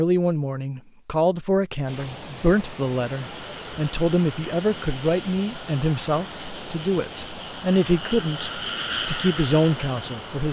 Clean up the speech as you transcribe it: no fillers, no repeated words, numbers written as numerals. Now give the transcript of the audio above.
early one morning, called for a candle, burnt the letter, and told him if he ever could write me and himself, to do it, and if he couldn't, to keep his own counsel for his